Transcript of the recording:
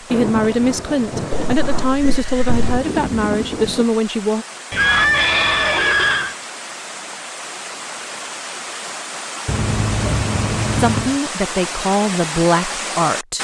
He had married a Miss Clint, and at the time Mrs. Tulliver had heard of that marriage the summer when she was... Something that they call the black art.